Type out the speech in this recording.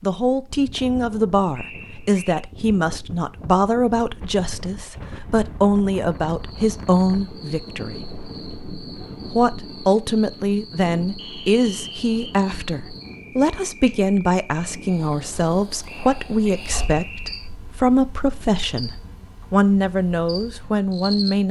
The whole teaching of the bar is that he must not bother about justice, but only about his own victory. What ultimately, then, is he after? Let us begin by asking ourselves what we expect from a profession. One never knows when one may